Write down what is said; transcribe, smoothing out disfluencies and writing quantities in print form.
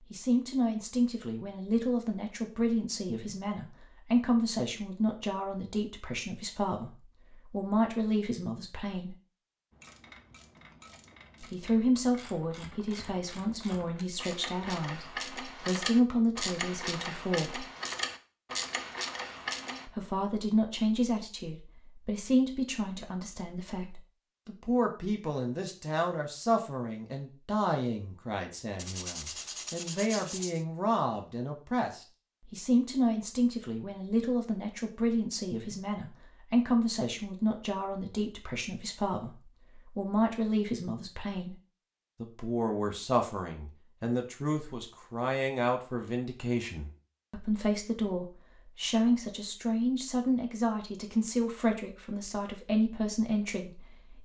He seemed to know instinctively when a little of the natural brilliancy of his manner and conversation would not jar on the deep depression of his father, or might relieve his mother's pain. He threw himself forward and hid his face once more in his stretched out arms, resting upon the table as heretofore. Her father did not change his attitude, but he seemed to be trying to understand the fact. "The poor people in this town are suffering and dying," cried Samuel, "and they are being robbed and oppressed." He seemed to know instinctively when a little of the natural brilliancy of his manner and conversation would not jar on the deep depression of his father, or might relieve his mother's pain. The poor were suffering, and the truth was crying out for vindication. Up and faced the door, showing such a strange, sudden anxiety to conceal Frederick from the sight of any person entering.